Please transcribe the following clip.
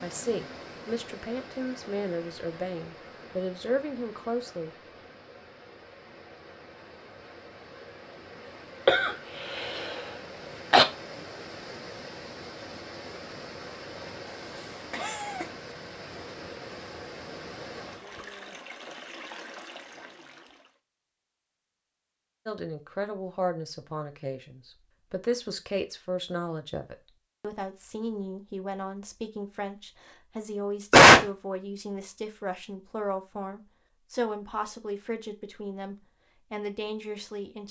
"I see." Mr. Pantin's manner was urbane, but observing him closely, an incredible hardness upon occasions. But this was Kate's first knowledge of it. "Without seeing you," he went on, speaking French, as he always did to avoid using the stiff Russian plural form, so impossibly frigid between them, and the dangerously